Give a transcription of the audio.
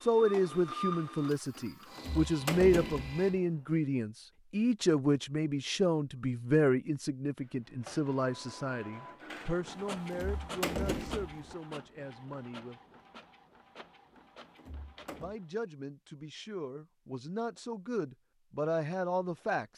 So it is with human felicity, which is made up of many ingredients, each of which may be shown to be very insignificant in civilized society. Personal merit will not serve you so much as money will. My judgment, to be sure, was not so good, but I had all the facts.